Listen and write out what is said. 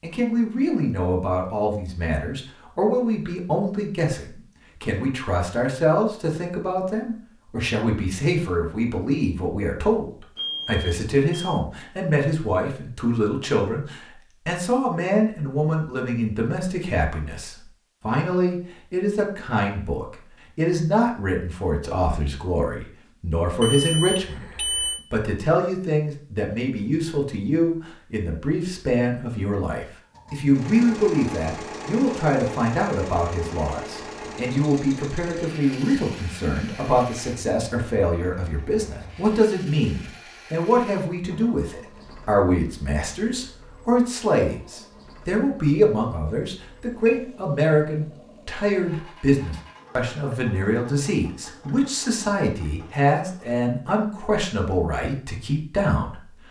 And can we really know about all these matters, or will we be only guessing? Can we trust ourselves to think about them? Or shall we be safer if we believe what we are told? I visited his home and met his wife and 2 little children, and saw a man and woman living in domestic happiness. Finally, it is a kind book. It is not written for its author's glory, nor for his enrichment, but to tell you things that may be useful to you in the brief span of your life. If you really believe that, you will try to find out about his laws, and you will be comparatively little concerned about the success or failure of your business. What does it mean, and what have we to do with it? Are we its masters or its slaves? There will be, among others, the great American tired business question of venereal disease, which society has an unquestionable right to keep down.